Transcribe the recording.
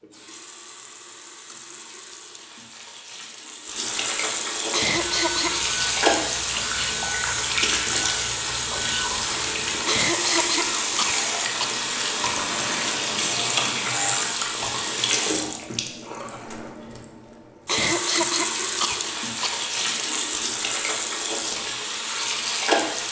(no speech)